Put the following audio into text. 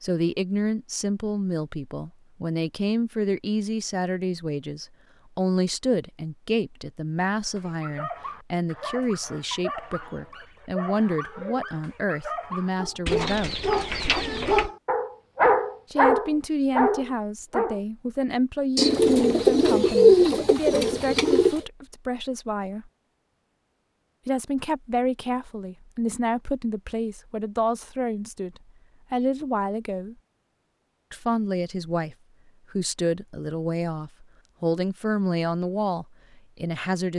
So the ignorant, simple mill people, when they came for their easy Saturday's wages, only stood and gaped at the mass of iron and the curiously shaped brickwork, and wondered what on earth the master was about. She had been to the empty house that day with an employee of the Newton Company, and they had extracted the foot of the precious wire. It has been kept very carefully, and is now put in the place where the doll's throne stood a little while ago. Fondly at his wife, who stood a little way off, holding firmly on the wall in a hazardous